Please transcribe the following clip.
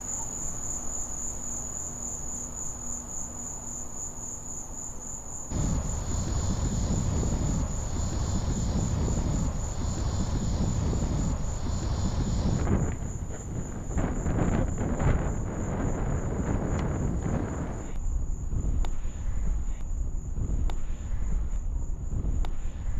(no speech)